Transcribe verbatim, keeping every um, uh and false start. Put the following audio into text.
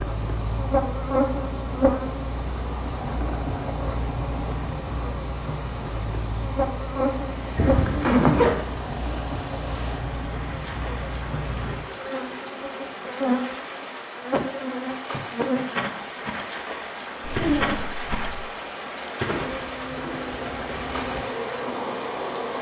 (no speech)